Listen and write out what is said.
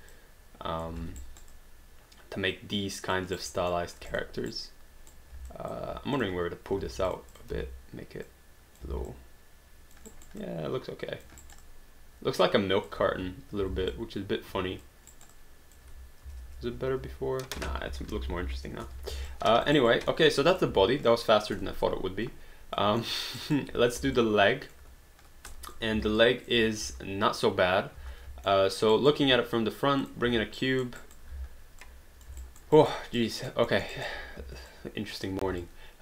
to make these kinds of stylized characters. I'm wondering where to pull this out a bit, make it a little, yeah, it looks okay. Looks like a milk carton a little bit, which is a bit funny. Was it better before? Nah, it looks more interesting now. Anyway, okay, so that's the body. That was faster than I thought it would be. Let's do the leg. And the leg is not so bad. So looking at it from the front, bring in a cube. Oh, geez. Okay. Interesting morning.